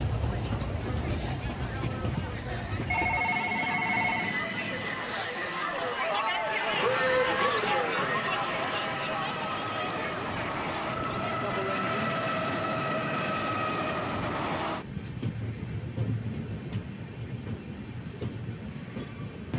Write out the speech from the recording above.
(no speech)